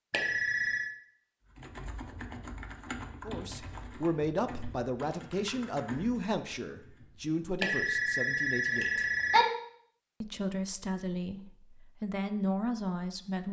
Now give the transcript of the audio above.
Force were made up by the ratification of New Hampshire, June 21st, 1788. Each other steadily, and then Nora's eyes met